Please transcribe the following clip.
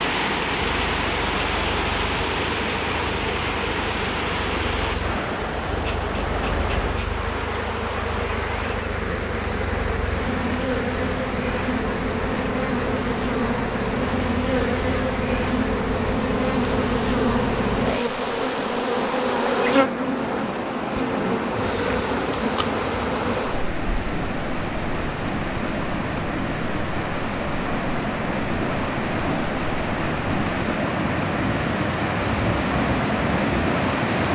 (no speech)